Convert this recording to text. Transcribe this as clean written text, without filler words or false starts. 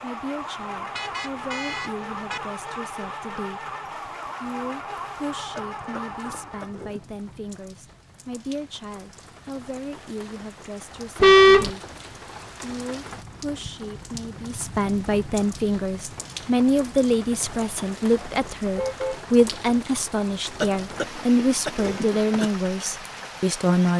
My dear child, how very ill you have dressed yourself today. You, whose shape may be spanned by 10 fingers. My dear child, how very ill you have dressed yourself today. You, whose shape may be spanned by 10 fingers. Many of the ladies present looked at her with an astonished air, and whispered to their neighbors, "Is to